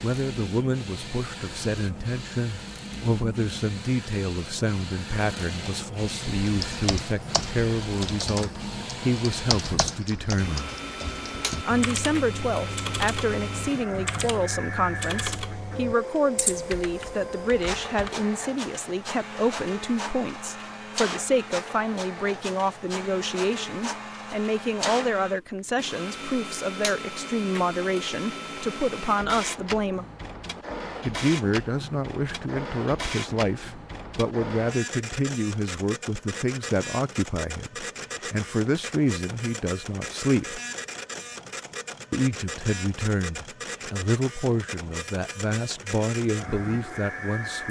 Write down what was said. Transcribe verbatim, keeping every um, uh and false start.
Whether the woman was pushed of set intention, or whether some detail of sound and pattern was falsely used to effect a terrible result, he was helpless to determine. On December twelfth, after an exceedingly quarrelsome conference, he records his belief that the British have insidiously kept open two points, for the sake of finally breaking off the negotiations and making all their other concessions proofs of their extreme moderation, to put upon us the blame. The dreamer does not wish to interrupt his life, but would rather continue his work with the things that occupy him, and for this reason he does not sleep. Egypt had returned, a little portion of that vast body of belief that once